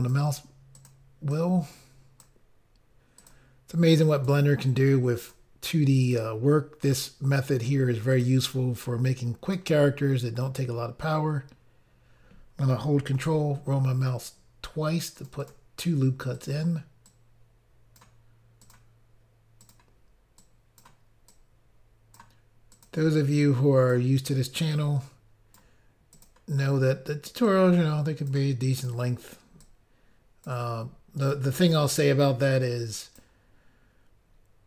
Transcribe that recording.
the mouse wheel. It's amazing what Blender can do with 2D work. This method here is very useful for making quick characters that don't take a lot of power. I'm going to hold Control, roll my mouse twice to put 2 loop cuts in. Those of you who are used to this channel know that the tutorials, you know, they can be a decent length. The thing I'll say about that is